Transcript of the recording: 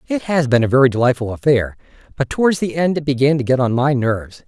It has been a very delightful affair, but towards the end it began to get on my nerves.